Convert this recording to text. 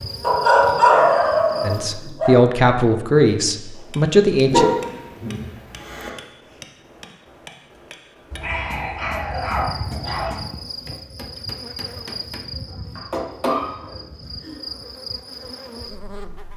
and the old capital of Greece, much of the ancient